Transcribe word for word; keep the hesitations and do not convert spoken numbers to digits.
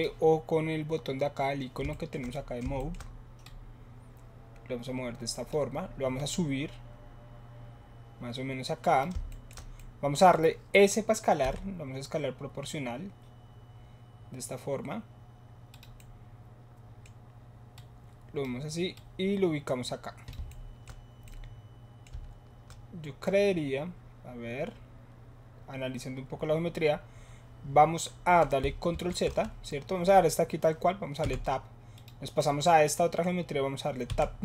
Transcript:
o con el botón de acá, el icono que tenemos acá de Move, lo vamos a mover de esta forma, lo vamos a subir más o menos acá, vamos a darle S para escalar, vamos a escalar proporcional de esta forma, lo vemos así y lo ubicamos acá. Yo creería, a ver, analizando un poco la geometría, vamos a darle control Z, ¿cierto? Vamos a dar esta aquí tal cual, vamos a darle Tab, nos pasamos a esta otra geometría, vamos a darle Tab